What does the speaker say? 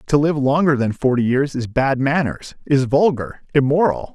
To live longer than 40 years is bad manners, is vulgar, immoral.